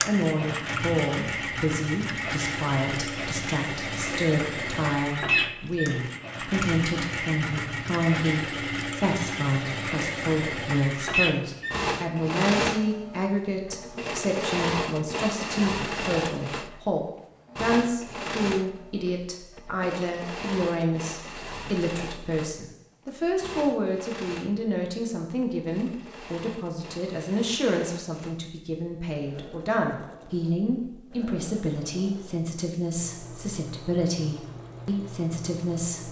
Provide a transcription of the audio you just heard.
Annoyed, bored, busy, disquiet, distract, disturbed, tired, weary, contented, hungry, kindly, satisfied, trustful, well-disposed. Abnormality, aggregate, exception, monstrosity, total, whole. Dunce, fool, idiot, idler, ignoramus, illiterate person. The first four words agree in denoting something given or deposited as an assurance of something to be given, paid, or done. Feeling, impressibility, sensitiveness, susceptibility. Sensitiveness,